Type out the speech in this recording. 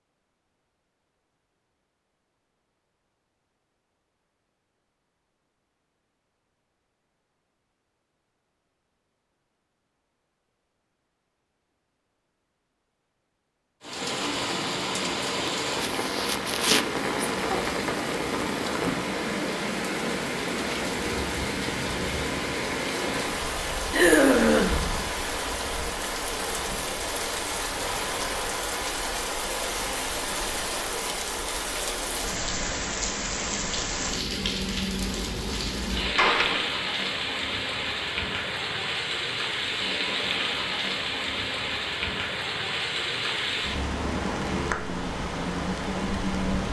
(no speech)